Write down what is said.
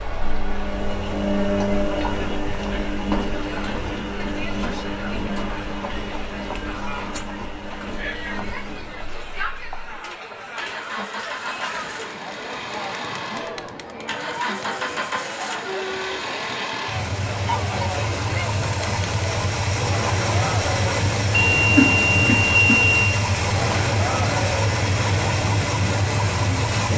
(no speech)